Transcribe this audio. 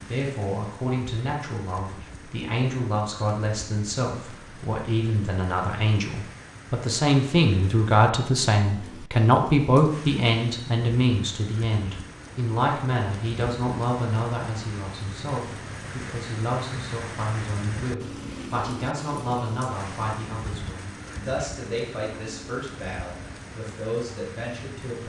Therefore, according to natural love, the angel loves God less than self, or even than another angel. But the same thing with regard to the same cannot be both the end and a means to the end. In like manner, he does not love another as he loves himself, because he loves himself by his own will, but he does not love another by the other's will. Thus did they fight this first battle with those that ventured to